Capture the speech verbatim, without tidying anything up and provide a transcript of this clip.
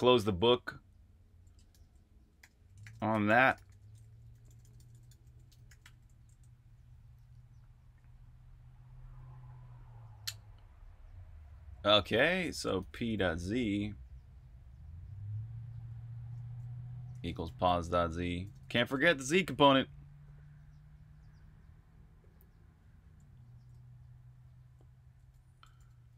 close the book on that. Okay, so p.z equals pos.z. Can't forget the z component.